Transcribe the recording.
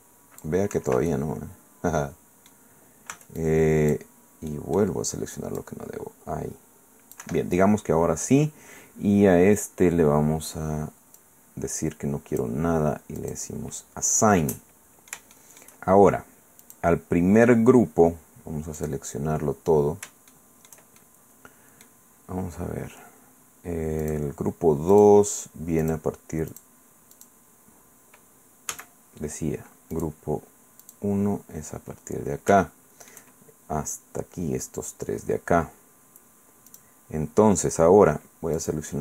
Vea que todavía no. Y vuelvo a seleccionar lo que no debo. Ahí. Bien, digamos que ahora sí. Y a este le vamos a decir que no quiero nada y le decimos assign. Ahora, al primer grupo, vamos a seleccionarlo todo. Vamos a ver. El grupo 2 viene a partir, decía, grupo 1 es a partir de acá. Hasta aquí, estos 3 de acá. Entonces, ahora voy a seleccionar